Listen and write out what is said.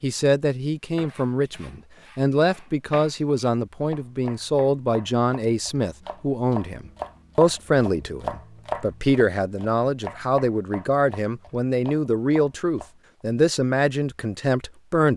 He said that he came from Richmond and left because he was on the point of being sold by John A. Smith, who owned him. Most friendly to him. But Peter had the knowledge of how they would regard him when they knew the real truth, and this imagined contempt burned